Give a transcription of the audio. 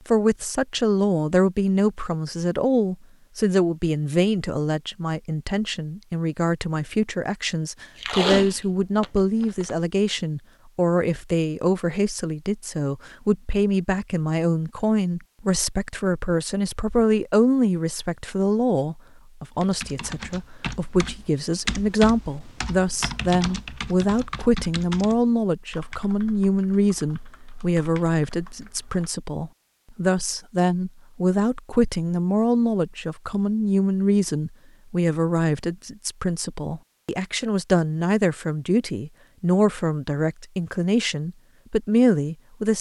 For with such a law there would be no promises at all, since it would be in vain to allege my intention in regard to my future actions to those who would not believe this allegation, or if they over-hastily did so, would pay me back in my own coin. Respect for a person is properly only respect for the law, of honesty, etc., of which he gives us an example. Thus, then, without quitting the moral knowledge of common human reason, we have arrived at its principle. Thus, then, without quitting the moral knowledge of common human reason, we have arrived at its principle. The action was done neither from duty nor from direct inclination, but merely with a